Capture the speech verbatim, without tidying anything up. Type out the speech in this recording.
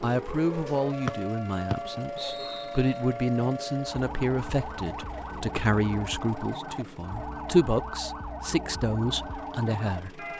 I approve of all you do in my absence, but it would be nonsense and appear affected to carry your scruples too far. Two bucks, six stones, and a hare.